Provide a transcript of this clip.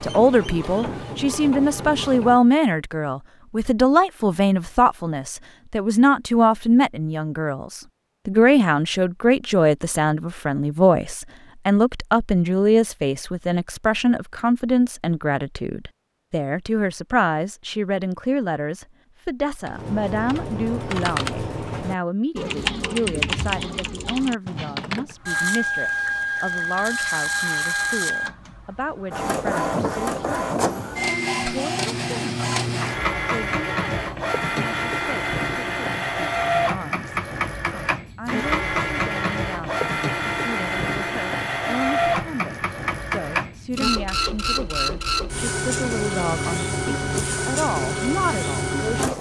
To older people, she seemed an especially well-mannered girl, with a delightful vein of thoughtfulness that was not too often met in young girls. The greyhound showed great joy at the sound of a friendly voice, and looked up in Julia's face with an expression of confidence and gratitude. There, to her surprise, she read in clear letters, "Fidessa, Madame du Launy." Now immediately, Julia decided that the owner of the dog must be the mistress of the large house near the school, about which her friends were so curious. Suiting the action to the word, she put the little dog on his feet. Not at all.